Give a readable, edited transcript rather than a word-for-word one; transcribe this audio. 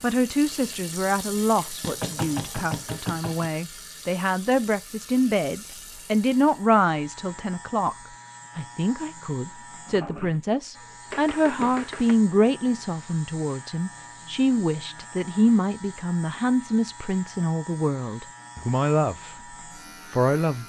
But her two sisters were at a loss what to do to pass the time away. They had their breakfast in bed, and did not rise till 10 o'clock. "I think I could," said the princess, and her heart being greatly softened towards him, she wished that he might become the handsomest prince in all the world. "My love, for I love